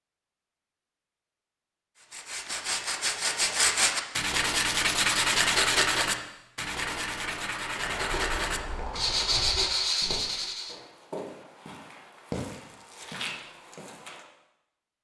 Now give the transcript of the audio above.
(no speech)